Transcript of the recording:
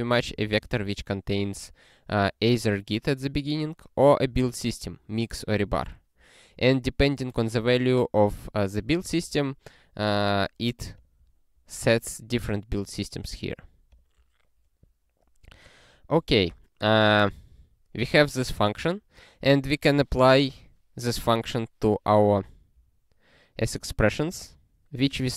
much a vector which contains either git at the beginning or a build system, mix or rebar. And depending on the value of the build system, it sets different build systems here. Okay, we have this function, and we can apply this function to our as expressions, which we